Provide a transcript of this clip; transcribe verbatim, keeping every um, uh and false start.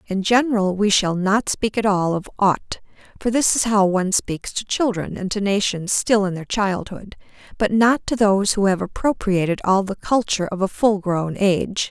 In general, we shall not speak at all of ought, for this is how one speaks to children and to nations still in their childhood, but not to those who have appropriated all the culture of a full-grown age.